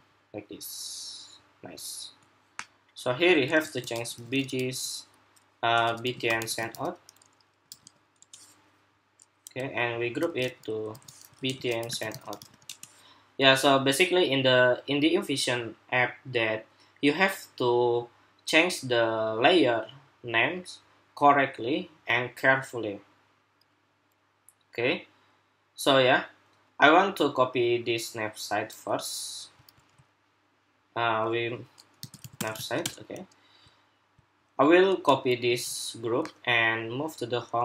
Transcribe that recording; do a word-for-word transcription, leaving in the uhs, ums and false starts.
like this. Nice. So here you have to change B G's uh, B T N send out. Okay, and we group it to B T N send out. Yeah, so basically in the in the InVision app that you have to change the layer names correctly and carefully. Okay, so yeah, I want to copy this nav site first. Uh, we nav site. Okay, I will copy this group and move to the home.